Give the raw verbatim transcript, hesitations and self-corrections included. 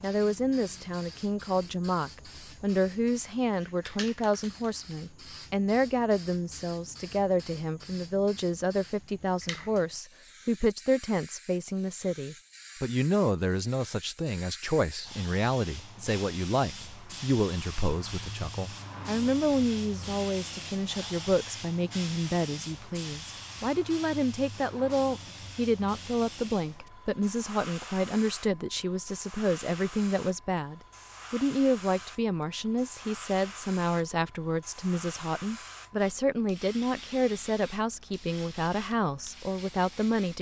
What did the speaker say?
Now there was in this town a king called Jamak, under whose hand were twenty thousand horsemen. And there gathered themselves together to him from the villages other fifty thousand horse, who pitched their tents facing the city. But you know there is no such thing as choice in reality. Say what you like, you will interpose with a chuckle. I remember when you used always to finish up your books by making him bet as you pleased. Why did you let him take that little... He did not fill up the blank, but Missus Houghton quite understood that she was to suppose everything that was bad. Wouldn't you have liked to be a Marchioness, he said some hours afterwards to Missus Houghton. But I certainly did not care to set up housekeeping without a house, or without the money to